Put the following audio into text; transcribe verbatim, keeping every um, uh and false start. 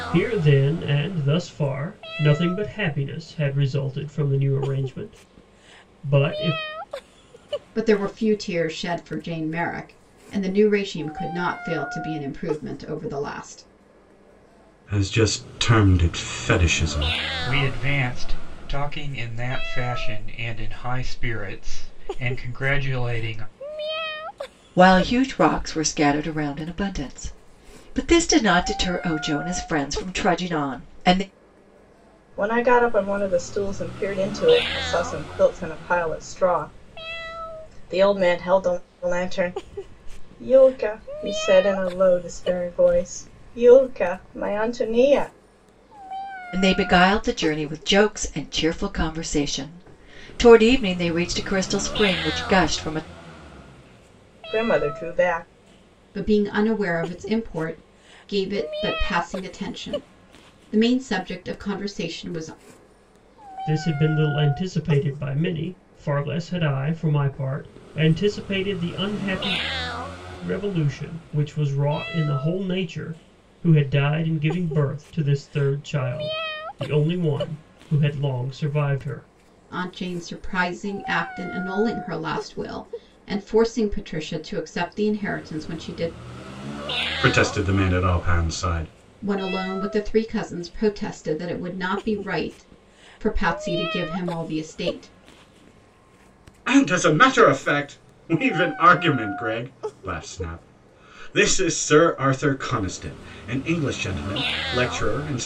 Here then, and thus far, nothing but happiness had resulted from the new arrangement. But if... But there were few tears shed for Jane Merrick, and the new regime could not fail to be an improvement over the last. Has just termed it fetishism. We advanced, talking in that fashion and in high spirits, and congratulating... While huge rocks were scattered around in abundance. But this did not deter Ojo and his friends from trudging on, and they... When I got up on one of the stools and peered into it, I saw some quilts and a pile of straw. The old man held the lantern. "Yulka," he said in a low, despairing voice. "Yulka, my Antonia." And they beguiled the journey with jokes and cheerful conversation. Toward evening they reached a crystal spring which gushed from a... Grandmother drew back, but being unaware of its import, gave it but passing attention. The main subject of conversation was... This had been little anticipated by many. Far less had I, for my part, anticipated the unhappy revolution which was wrought in the whole nature who had died in giving birth to this third child, the only one who had long survived her. Aunt Jane's surprising act in annulling her last will and forcing Patricia to accept the inheritance when she did, protested the man at Alpan's side. When alone with the three cousins, protested that it would not be right for Patsy to give him all the estate. And as a matter of fact, we've an argument, Greg, laughed Snap. This is Sir Arthur Coniston, an English gentleman, lecturer, and